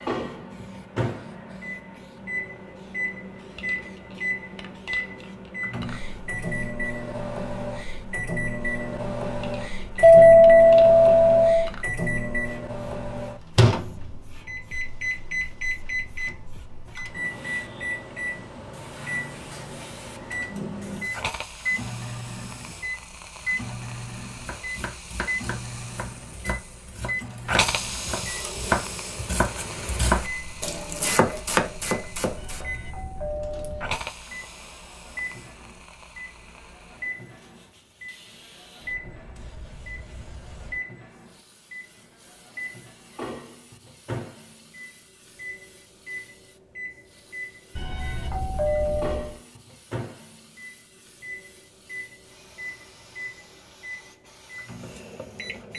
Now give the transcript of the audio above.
(no speech)